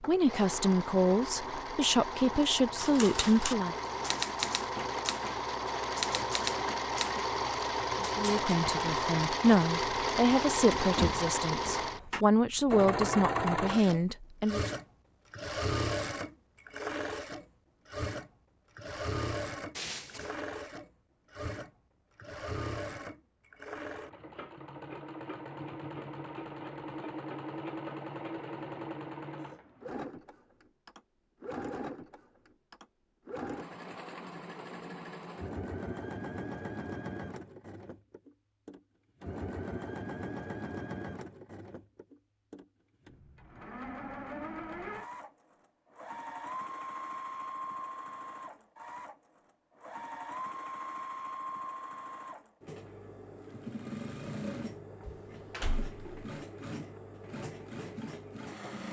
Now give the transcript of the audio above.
When a customer calls, the shopkeeper should salute him politely. Are you acquainted with them? No, they have a separate existence, one which the world does not comprehend, and which